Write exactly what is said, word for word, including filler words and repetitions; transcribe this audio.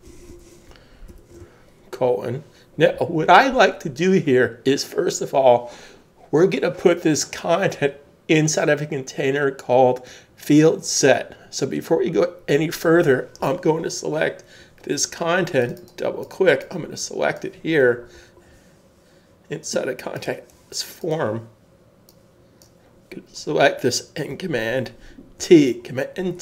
colon. Now, what I like to do here is, first of all, we're going to put this content inside of a container called field set. So before we go any further, I'm going to select this content, double click, I'm going to select it here inside a content form. Select this and Command T. Command